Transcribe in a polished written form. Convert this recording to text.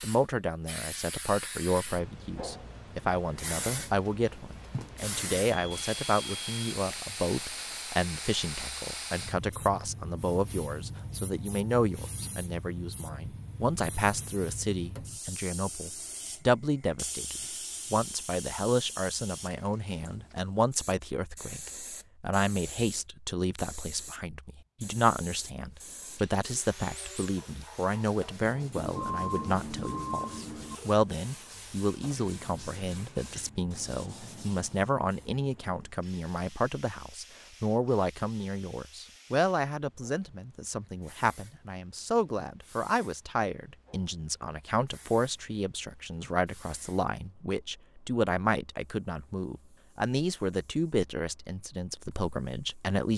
The motor down there I set apart for your private use. If I want another, I will get one. And today I will set about looking you up a boat and fishing tackle, and cut a cross on the bow of yours, so that you may know yours, and never use mine. Once I passed through a city, Adrianople, doubly devastated, once by the hellish arson of my own hand, and once by the earthquake, and I made haste to leave that place behind me. You do not understand, but that is the fact, believe me, for I know it very well, and I would not tell you false. Well then, you will easily comprehend that this being so, you must never on any account come near my part of the house, nor will I come near yours. Well, I had a presentiment that something would happen, and I am so glad, for I was tired. Engines on account of forestry obstructions right across the line, which, do what I might, I could not move. And these were the two bitterest incidents of the pilgrimage, and at least